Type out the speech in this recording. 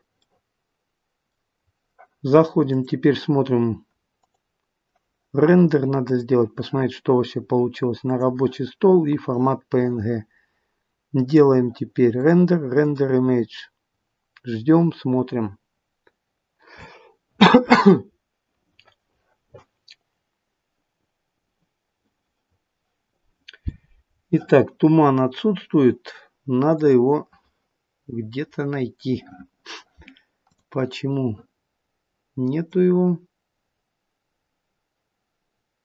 Заходим, теперь смотрим рендер. Надо сделать, посмотреть, что вообще получилось на рабочий стол и формат PNG. Делаем теперь рендер image. Ждем, смотрим. Итак, туман отсутствует. Надо его где-то найти. Почему нету его?